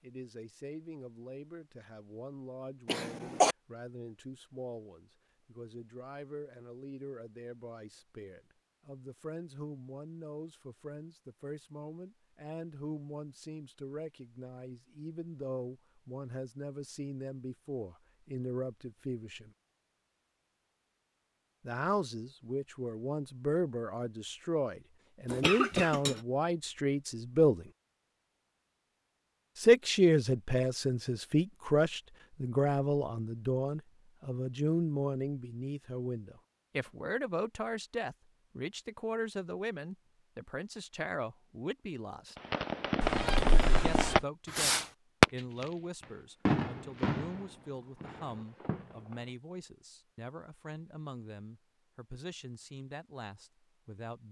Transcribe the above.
It is a saving of labor to have one large wagon rather than two small ones, because a driver and a leader are thereby spared. Of the friends whom one knows for friends the first moment, and whom one seems to recognize even though one has never seen them before, interrupted Feversham. The houses, which were once Berber, are destroyed, and a new town of wide streets is building. 6 years had passed since his feet crushed the gravel on the dawn of a June morning beneath her window. If word of Otar's death reached the quarters of the women, the Princess Charo would be lost. The guests spoke together in low whispers until the room was filled with the hum of many voices. Never a friend among them, her position seemed at last without